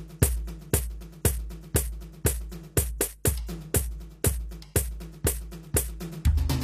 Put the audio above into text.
(no speech)